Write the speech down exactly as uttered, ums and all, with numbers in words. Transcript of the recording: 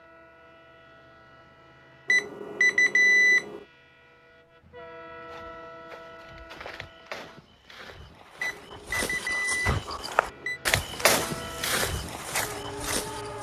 (no speech)